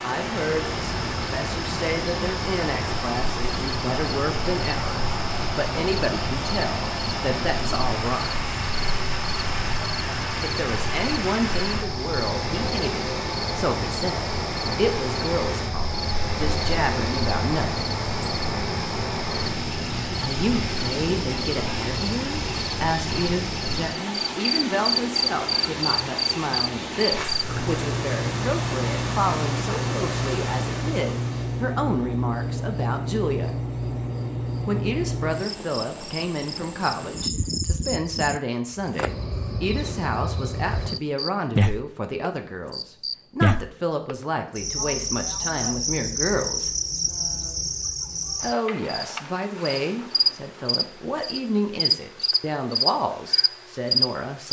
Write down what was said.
I've heard some professors say that their annex classes do better work than ever, but anybody can tell that that's all wrong. If there was any one thing in the world he hated, so he said, it was girls talking, just jabbering about nothing. Are you afraid they'd get ahead of you? Asked Edith gently. Even Belle herself could not help smiling at this, which was very appropriate, following so closely as it did her own remarks about Julia. When Edith's brother Philip came in from college to spend Saturday and Sunday, Edith's house was apt to be a rendezvous for the other girls. Not that Philip was likely to waste much time with mere girls. "Oh, yes, by the way," said Philip, "what evening is it?" "Down the walls," said Nora